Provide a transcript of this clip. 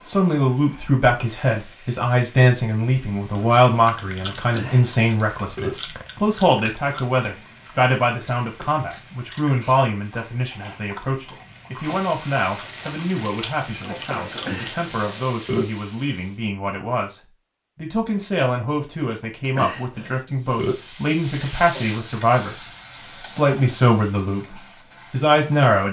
Suddenly Leloup threw back his head, his eyes dancing and leaping with a wild mockery and a kind of insane recklessness. Close hauled, they attacked the weather, guided by the sound of combat, which grew in volume and definition as they approached it. If he went off now, heaven knew what would happen to the town, the temper of those whom he was leaving being what it was. They took in sail and hove to as they came up with the drifting boats laden to capacity with survivors. Slightly sobered Leloup. His eyes narrowed